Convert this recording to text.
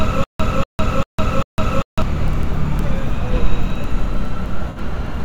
(no speech)